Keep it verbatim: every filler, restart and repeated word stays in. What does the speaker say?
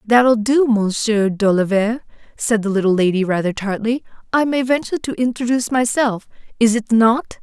"That'll do, Monsieur d'Oliver," said the little lady rather tartly. "I may venture to introduce myself, is it not?"